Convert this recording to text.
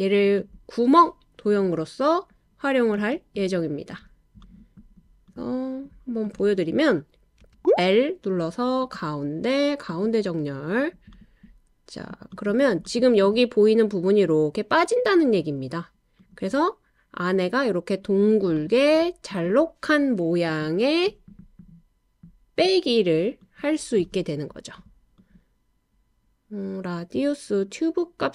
얘를 구멍 도형으로서 활용을 할 예정입니다. 한번 보여드리면 L 눌러서 가운데 정렬. 자, 그러면 지금 여기 보이는 부분이 이렇게 빠진다는 얘기입니다. 그래서 안에가 이렇게 둥글게 잘록한 모양의 빼기를 할 수 있게 되는 거죠. 라디우스 튜브 값